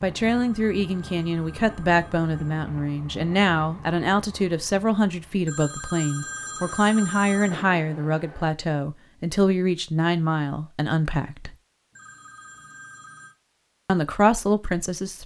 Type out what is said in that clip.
By trailing through Egan Canyon, we cut the backbone of the mountain range, and now, at an altitude of several hundred feet above the plain, we're climbing higher and higher the rugged plateau until we reach 9 Mile and Unpacked. On the Cross Little Princess's